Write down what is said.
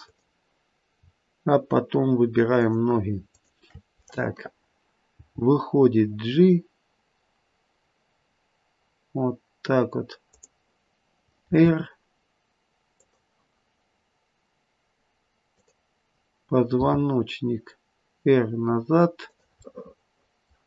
А потом выбираем ноги. Так. Выходит G. Вот так вот. R. Позвоночник R назад.